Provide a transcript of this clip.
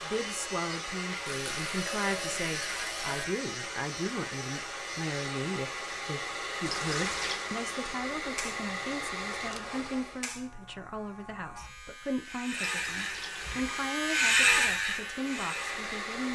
Bibbs swallowed painfully and contrived to say, I do want you to marry me if you could. As the title had taken her fancy, we started hunting for a view picture all over the house, but couldn't find such a thing, and finally had to put up with a tin box with a wooden